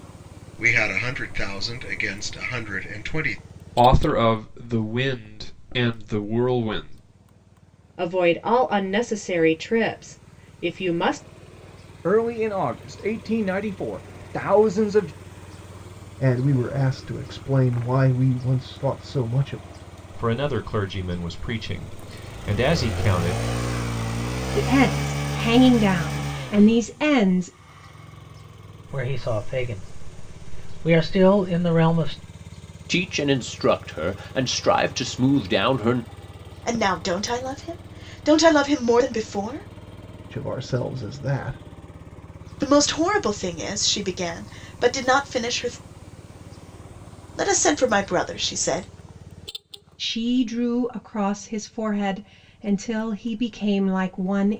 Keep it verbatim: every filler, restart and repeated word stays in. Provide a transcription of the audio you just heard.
We had a hundred thousand against a hundred and twenty. Author of The Wind and the Whirlwind. Avoid all unnecessary trips. If you must. Early in August eighteen ninety-four, thousands of. And we were asked to explain why we once thought so much of it. For another clergyman was preaching, and as he counted, the ends hanging down, and these ends, where he saw Fagin. We are still in the realm of. Teach and instruct her, and strive to smooth down her. And now don't I love him? Don't I love him more than before? Of ourselves as that. The most horrible thing is, she began, but did not finish her. Th Let us send for my brother, she said. She drew across his forehead until he became like one